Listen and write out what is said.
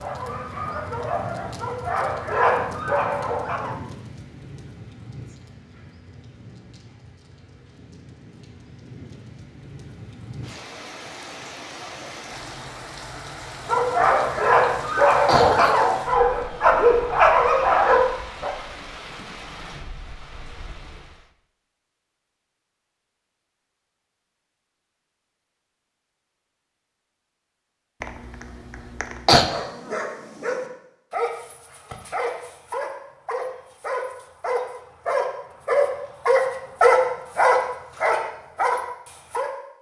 (no speech)